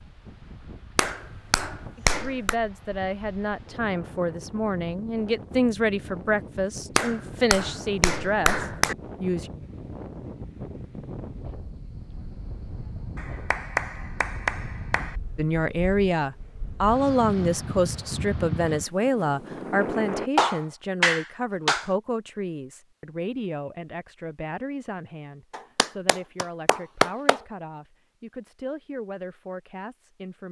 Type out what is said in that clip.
3 beds that I had not time for this morning and get things ready for breakfast and finish Sadie's dress. In your area. All along this coast strip of Venezuela are plantations generally covered with cocoa trees, radio and extra batteries on hand, so that if your electric power is cut off, you could still hear weather forecasts, information,